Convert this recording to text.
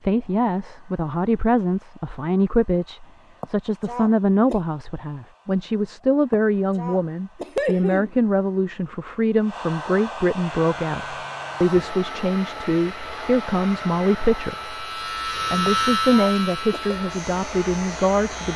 Faith, yes, with a haughty presence, a fine equipage, such as the son of a noble house would have. When she was still a very young woman, the American Revolution for freedom from Great Britain broke out. This was changed to, "Here comes Molly Pitcher." And this is the name that history has adopted in regard to the